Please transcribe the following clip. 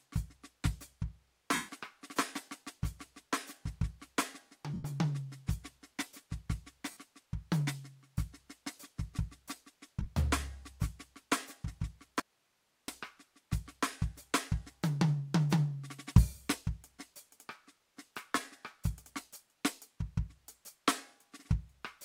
(no speech)